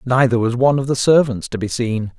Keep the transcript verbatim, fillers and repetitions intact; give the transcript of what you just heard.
Neither was one of the servants to be seen.